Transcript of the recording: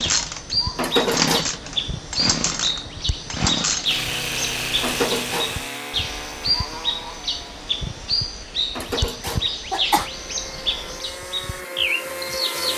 (no speech)